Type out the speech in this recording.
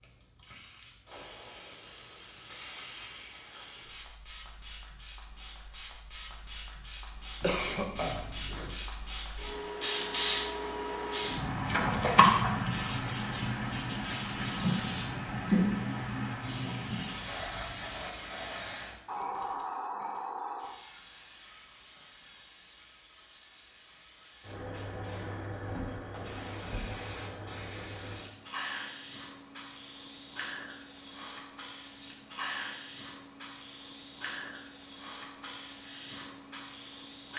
(no speech)